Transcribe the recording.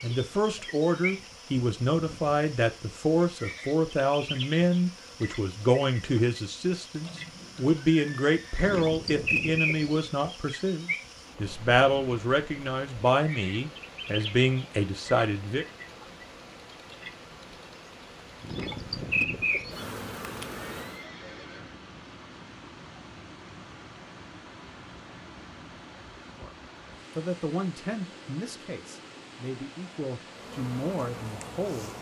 In the first order, he was notified that the force of 4,000 men, which was going to his assistance, would be in great peril if the enemy was not pursued. This battle was recognized by me as being a decided victory. So that the 1/10 in this case may be equal to more than the whole